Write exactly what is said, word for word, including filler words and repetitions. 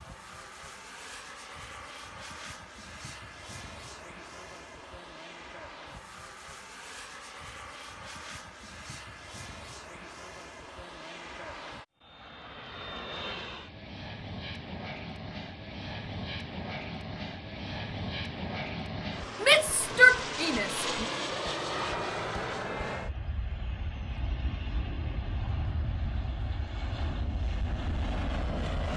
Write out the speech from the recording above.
(no speech)